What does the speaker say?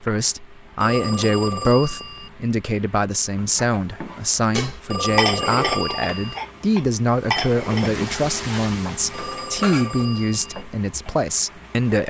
First, I and J were both indicated by the same sound. A sign for J was afterward added. D does not occur on the Etruscan monuments, T being used in its place. In the